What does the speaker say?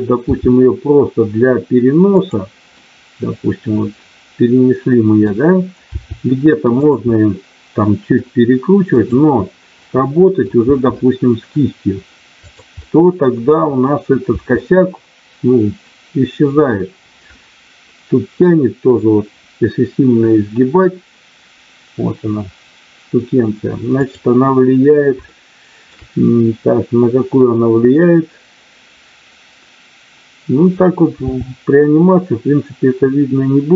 допустим, ее просто для переноса, допустим, вот перенесли мы ее, да, где-то можно там чуть перекручивать, но работать уже, допустим, с кистью, то тогда у нас этот косяк, ну, исчезает. Тут тянет тоже, вот, если сильно изгибать, вот она, штукенция, значит, она влияет, так, на какую она влияет. Ну, так вот при анимации, в принципе, это видно не будет.